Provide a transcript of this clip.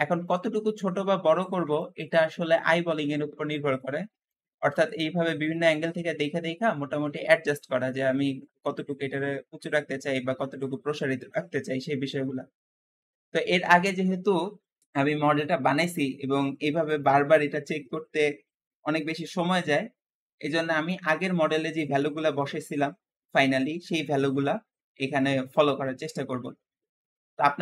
এখন কতটুকু ছোট বা বড় করব এটা আসলে আইবলিং এর উপর নির্ভর করে। অর্থাৎ এইভাবে বিভিন্ন অ্যাঙ্গেল থেকে দেখা মোটামুটি অ্যাডজাস্ট করা যে আমি কতটুকু এটারে উঁচু রাখতে চাই বা কতটুকু প্রসারিত রাখতে চাই সেই বিষয়গুলা। তো এর আগে যেহেতু আমি মডেলটা বানাইছি এবং এইভাবে বারবার এটা চেক করতে অনেক বেশি সময় যায়, এই জন্য আমি আগের মডেলে যে ভ্যালুগুলা বসাইছিলাম ফাইনালি সেই ভ্যালুগুলা এখানে ফলো করার চেষ্টা করব। তো